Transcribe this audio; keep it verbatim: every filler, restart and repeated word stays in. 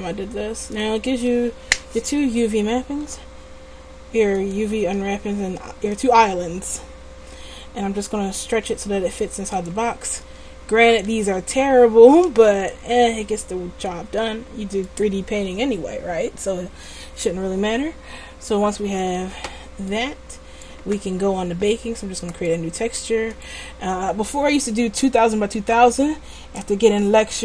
I did this. Now it gives you your two U V mappings, your U V unwrappings, and your two islands. And I'm just going to stretch it so that it fits inside the box. Granted, these are terrible, but eh, it gets the job done. You do three D painting anyway, right? So it shouldn't really matter. So once we have that, we can go on to baking. So I'm just going to create a new texture. Uh, before I used to do two thousand by two thousand after getting lecture